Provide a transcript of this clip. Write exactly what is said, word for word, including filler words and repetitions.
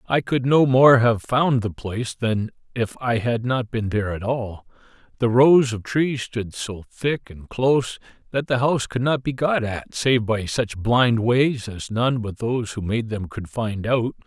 I could no more have found the place than if I had not been there at all. The rows of trees stood so thick and close that the house could not be got at, save by such blind ways as none but those who made them could find out.